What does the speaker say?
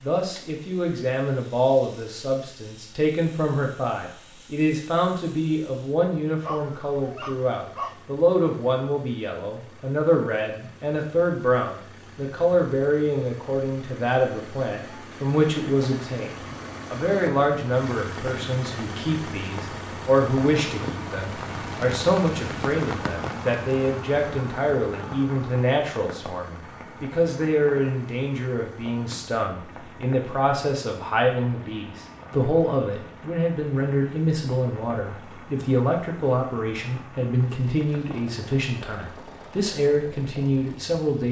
Thus if you examine a ball of this substance taken from her thigh, it is found to be of one uniform color throughout. The load of one will be yellow, another red, and a third brown, the color varying according to that of the plant from which it was obtained. A very large number of persons who keep bees, or who wish to keep them, are so much afraid of them that they object entirely even to natural swarming, because they are in danger of being stung in the process of hiving the bees. The whole of it would have been rendered immiscible in water, if the electrical operation had been continued a sufficient time. This air continued several days.